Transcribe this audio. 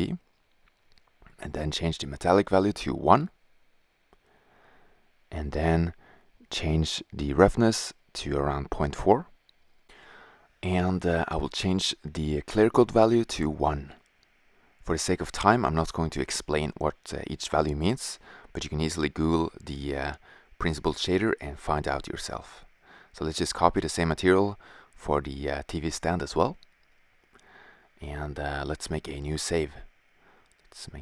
and then change the metallic value to 1, and then change the roughness to around 0.4, and I will change the clear coat value to 1. For the sake of time, I'm not going to explain what each value means, but you can easily Google the Principled shader and find out yourself. So let's just copy the same material for the TV stand as well, and let's make a new save. Let's make